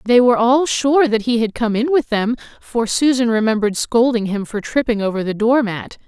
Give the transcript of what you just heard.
They were all sure that he had come in with them, for Susan remembered scolding him for tripping over the doormat.